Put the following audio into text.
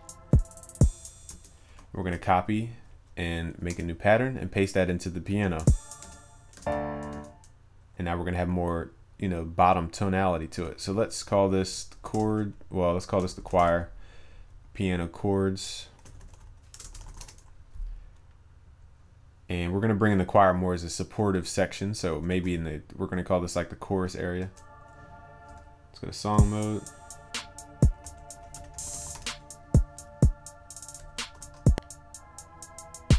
We're going to copy and make a new pattern and paste that into the piano. And now we're going to have more, you know, bottom tonality to it. So let's call this the chord. Well, let's call this the choir piano chords. And we're going to bring in the choir more as a supportive section. So maybe we're going to call this like the chorus area. Let's go to song mode.